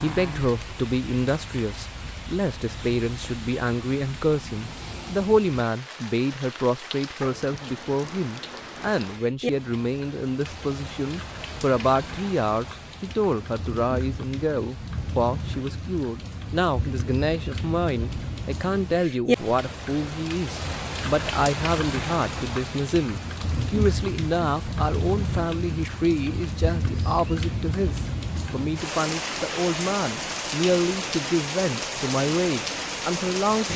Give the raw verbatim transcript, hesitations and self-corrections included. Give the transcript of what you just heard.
He begged her to be industrious, lest his parents should be angry and curse him. The holy man bade her prostrate herself before him, and when she had remained in this position for about three hours, he told her to rise and go, for she was cured. Now, this Ganesh of mine, I can't tell you what a fool he is, but I haven't the heart to dismiss him. Curiously enough, our own family history is just the opposite to his. For me to punish the old man, merely to give vent to my rage, and for a long